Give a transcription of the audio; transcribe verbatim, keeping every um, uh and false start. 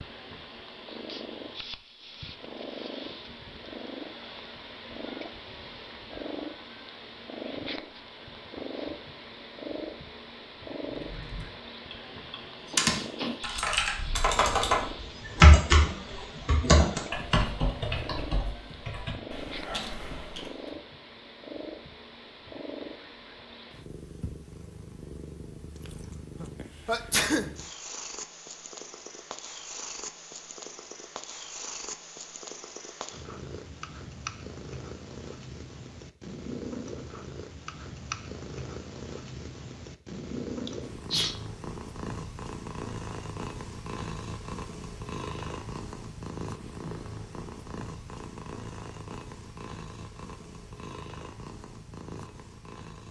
(no speech)